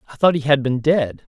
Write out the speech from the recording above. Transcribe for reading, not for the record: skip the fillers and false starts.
I thought he had been dead.